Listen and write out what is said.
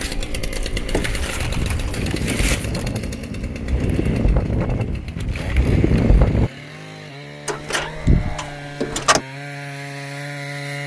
(no speech)